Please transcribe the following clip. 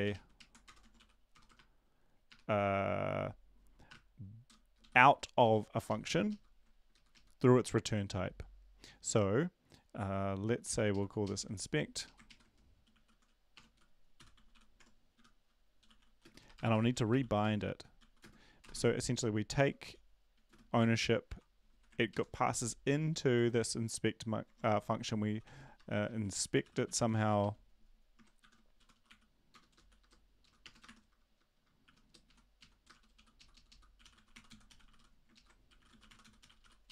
out of a function through its return type. So let's say we'll call this inspect, and I'll need to rebind it. So essentially we take ownership, it passes into this inspect function, we inspect it somehow,